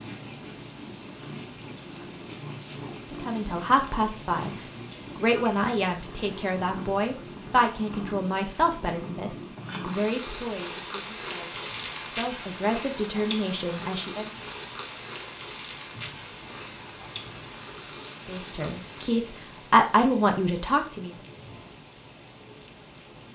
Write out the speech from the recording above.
Coming till 5:30. Great one I am to take care of that boy, if I can't control myself better than this." Very poised with business-like, self-aggressive determination as she faced her. "Keith, I don't want you to talk to me."